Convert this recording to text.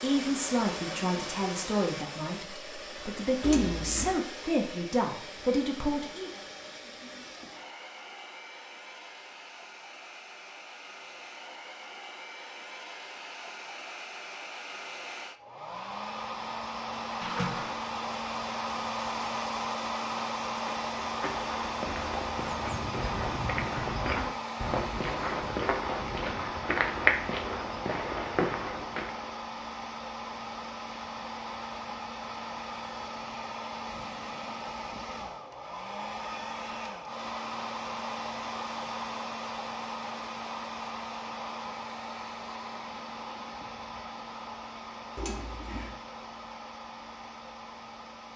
even slightly tried to tell a story that night, but the beginning was so fearfully dull that it appalled even...